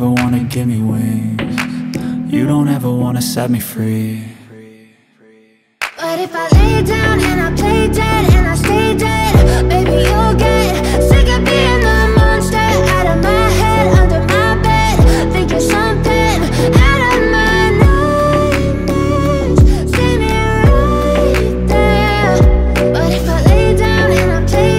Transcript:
You wanna give me wings. You don't ever wanna set me free. But if I lay down and I play dead and I stay dead, baby, you'll get sick of being the monster out of my head, under my bed, thinking something out of my nightmares. See me right there. But if I lay down and I play